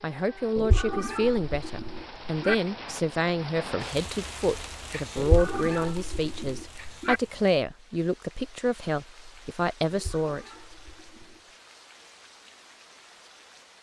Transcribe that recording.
I hope your lordship is feeling better. And then, surveying her from head to foot, with a broad grin on his features, I declare you look the picture of health, if I ever saw it.